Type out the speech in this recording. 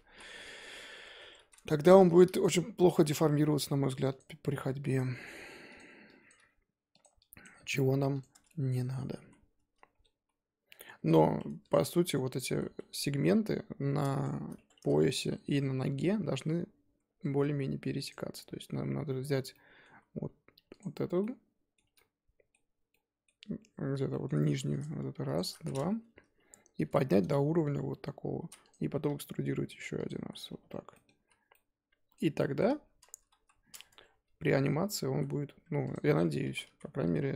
Тогда он будет очень плохо деформироваться, на мой взгляд, при ходьбе. Чего нам не надо. Но, по сути, вот эти сегменты на поясе и на ноге должны более-менее пересекаться. То есть нам надо взять вот эту, где-то вот нижнюю, вот это раз, два, и поднять до уровня вот такого. И потом экструдировать еще один раз, вот так. И тогда при анимации он будет, ну, я надеюсь, по крайней мере,